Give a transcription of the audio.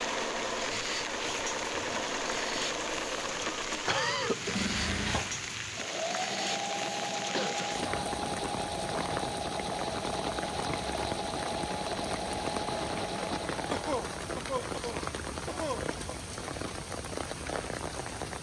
(no speech)